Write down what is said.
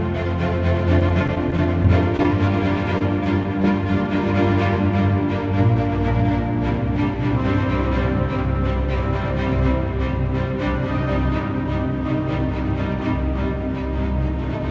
(no speech)